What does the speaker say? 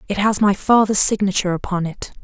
It has my father's signature upon it.